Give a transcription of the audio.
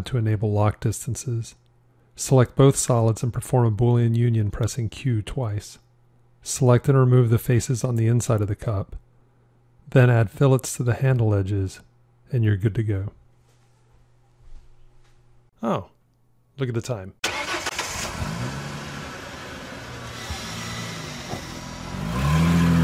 to enable lock distances. Select both solids and perform a Boolean union pressing Q twice. Select and remove the faces on the inside of the cup. Then add fillets to the handle edges, and you're good to go. Oh, look at the time.